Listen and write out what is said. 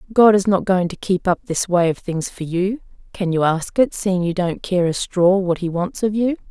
God is not going to keep up this way of things for you. Can you ask it, seeing you don't care a straw what he wants of you?